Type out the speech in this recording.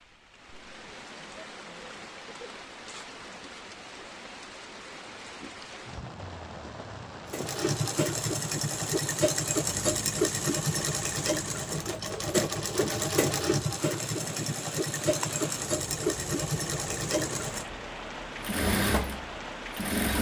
(no speech)